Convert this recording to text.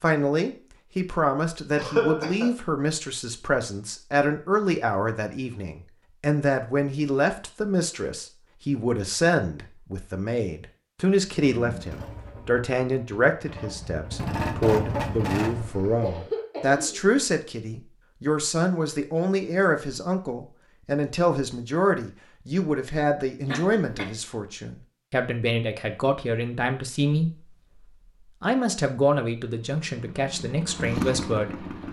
Finally, he promised that he would leave her mistress's presence at an early hour that evening, and that when he left the mistress, he would ascend with the maid. As soon as Kitty left him, D'Artagnan directed his steps toward the Rue Férou. "That's true," said Kitty. "Your son was the only heir of his uncle, and until his majority, you would have had the enjoyment of his fortune." Captain Bennydeck had got here in time to see me. I must have gone away to the junction to catch the next train westward.